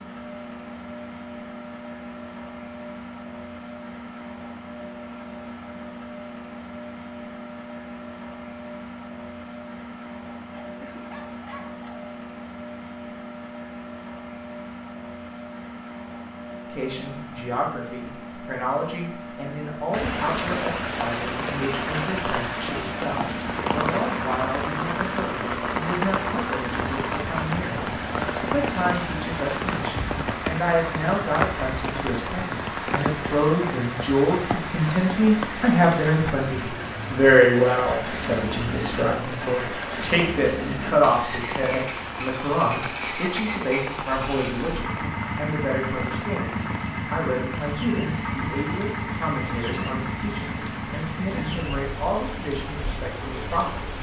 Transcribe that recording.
Geography, chronology, and in all the outdoor exercises in which infant Christ should excel, were all while it had occurred, and did not suffer the truths to come near. But time teaches us submission, and I have now got accustomed to his presence, and if clothes and jewels could content me, I have them in plenty. "Very well," said the genius, drawing his sword. "Take this and cut off this head." The Koran, which is the basis of our holy religion, and the better to understand it, I read with my tutors, the ablest commentators on its teaching, and committed to enumerate all the traditions respecting the Prophet.